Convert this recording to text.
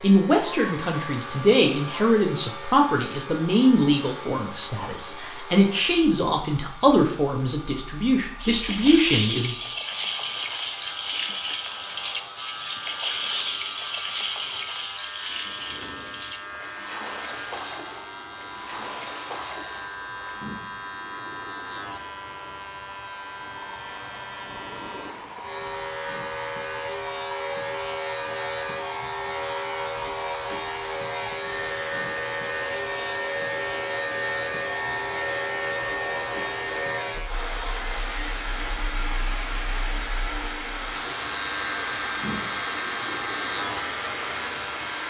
In Western countries today, inheritance of property is the main legal form of status, and it shades off into other forms of distribution. Distribution is